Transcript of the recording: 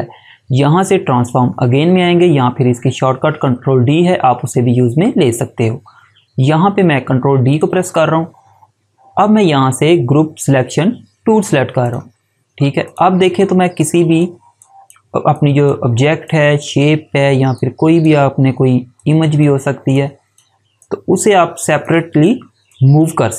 यहाँ से transform again में आएंगे, यहाँ फिर इसकी शॉर्टकट कंट्रोल डी है, आप उसे भी यूज़ में ले सकते हो। यहाँ पे मैं कंट्रोल डी को प्रेस कर रहा हूँ। अब मैं यहाँ से ग्रुप सिलेक्शन टूल सेलेक्ट कर रहा हूँ, ठीक है। अब देखें तो मैं किसी भी अपनी जो ऑब्जेक्ट है, शेप है, या फिर कोई भी आपने कोई इमेज भी हो सकती है, तो उसे आप सेपरेटली मूव कर